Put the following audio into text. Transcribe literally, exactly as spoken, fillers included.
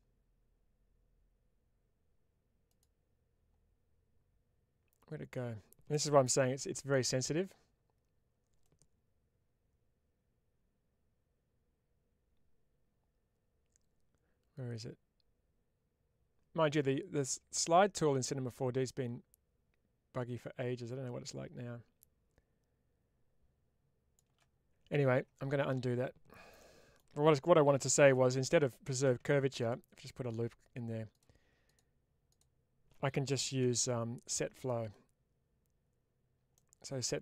Where'd it go? This is what I'm saying. It's it's very sensitive. Where is it? Mind you, the, the slide tool in Cinema four D has been buggy for ages. I don't know what it's like now. Anyway, I'm going to undo that. What, what I wanted to say was, instead of preserve curvature, I've just put a loop in there. I can just use um, set flow. So set